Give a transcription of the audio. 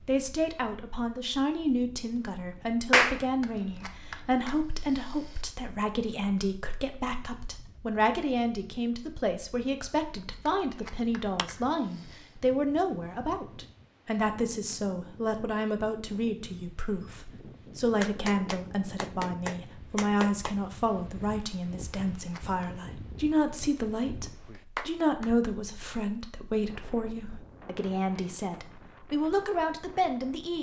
They stayed out upon the shiny new tin gutter until it began raining, and hoped that Raggedy Andy could get back up to them. When Raggedy Andy came to the place where he expected to find the penny dolls lying, they were nowhere about. And that this is so, let what I am about to read to you prove. So light a candle and set it by me, for my eyes cannot follow the writing in this dancing firelight. Do you not see the light? Do you not know there was a friend that waited for you? Raggedy Andy said, "We will look around the bend in the east."